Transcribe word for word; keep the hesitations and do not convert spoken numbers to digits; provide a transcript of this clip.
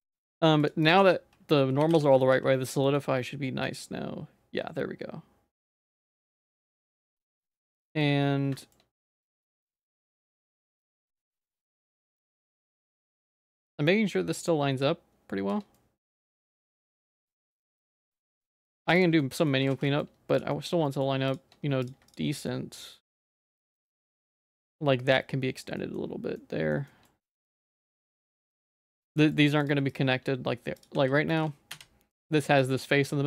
Um, but now that the normals are all the right way, the solidify should be nice now. Yeah, there we go. And I'm making sure this still lines up pretty well. I can do some manual cleanup, but I still want to line up, you know, decent. Like that can be extended a little bit there. Th these aren't going to be connected like they like right now. This has this face in the